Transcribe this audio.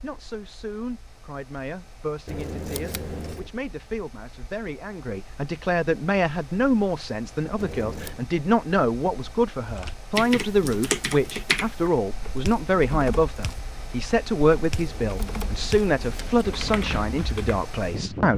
"Not so soon," cried Maya, bursting into tears, which made the field mouse very angry and declared that Maya had no more sense than other girls and did not know what was good for her. Flying up to the roof, which, after all, was not very high above them, he set to work with his bill and soon let a flood of sunshine into the dark place.